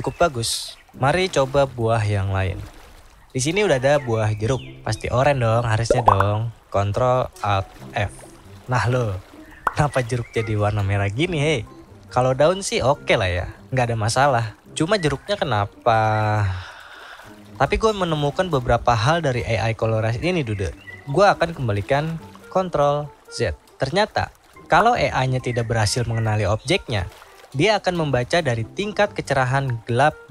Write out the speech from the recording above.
cukup bagus. Mari coba buah yang lain. Di sini udah ada buah jeruk. Pasti oranye dong, harusnya dong. Ctrl Alt F. Nah loh, kenapa jeruk jadi warna merah gini hei? Kalau daun sih oke lah ya, nggak ada masalah. Cuma jeruknya kenapa? Tapi gue menemukan beberapa hal dari AI kolorasi ini dude. Gue akan kembalikan Ctrl Z. Ternyata kalau AI-nya tidak berhasil mengenali objeknya, dia akan membaca dari tingkat kecerahan gelap